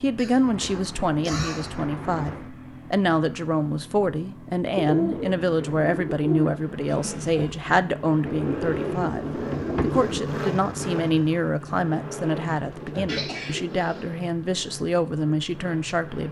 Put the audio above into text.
He had begun when she was 20 and he was 25. And now that Jerome was 40, and Anne, in a village where everybody knew everybody else's age, had owned being 35, the courtship did not seem any nearer a climax than it had at the beginning. She dabbed her hand viciously over them as she turned sharply